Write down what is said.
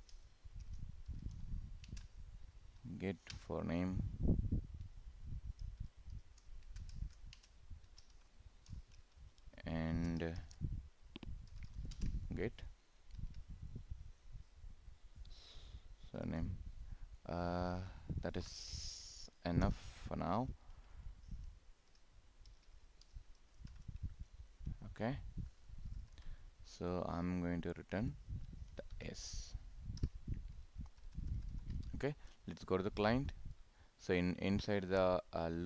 get for name, and get surname. That is enough for now. Okay, so I'm going to return the S. Okay, let's go to the client. So inside the